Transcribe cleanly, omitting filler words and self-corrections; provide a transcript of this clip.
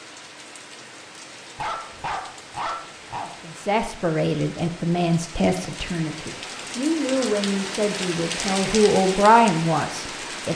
Exasperated at the man's taciturnity. You knew when you said you would tell who O'Brien was. It